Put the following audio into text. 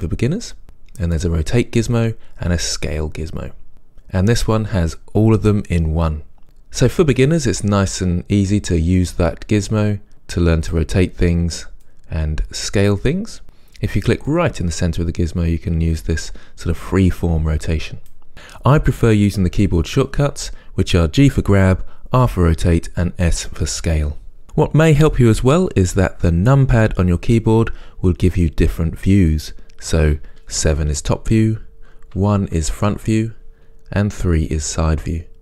for beginners, and there's a rotate gizmo and a scale gizmo. And this one has all of them in one. So for beginners, it's nice and easy to use that gizmo to learn to rotate things and scale things. If you click right in the center of the gizmo, you can use this sort of free-form rotation. I prefer using the keyboard shortcuts, which are G for grab, R for rotate, and S for scale. What may help you as well is that the numpad on your keyboard will give you different views. So 7 is top view, 1 is front view, and 3 is side view.